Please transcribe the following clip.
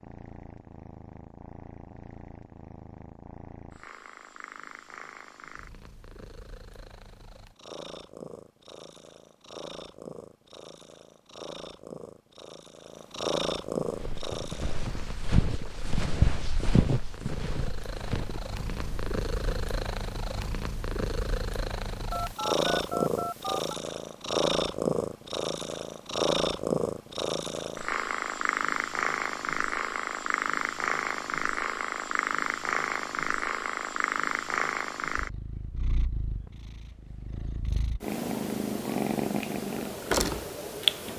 (no speech)